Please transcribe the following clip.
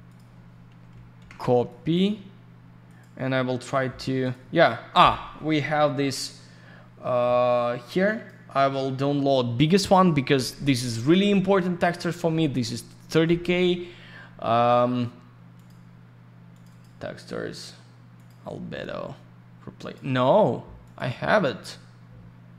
copy, and I will try to, we have this here. I will download biggest one because this is really important texture for me. This is 30K textures, albedo, replay. No, I have it.